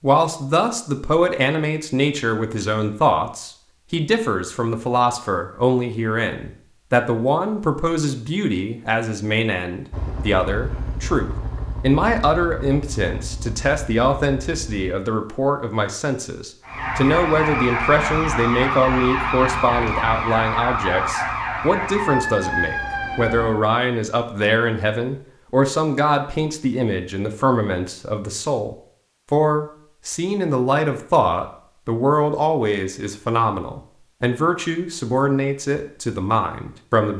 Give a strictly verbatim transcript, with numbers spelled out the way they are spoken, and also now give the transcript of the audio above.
Whilst thus the poet animates nature with his own thoughts, he differs from the philosopher only herein, that the one proposes beauty as his main end, the other, truth. In my utter impotence to test the authenticity of the report of my senses, to know whether the impressions they make on me correspond with outlying objects, what difference does it make, whether Orion is up there in heaven, or some god paints the image in the firmament of the soul? For, seen in the light of thought, the world always is phenomenal, and virtue subordinates it to the mind from the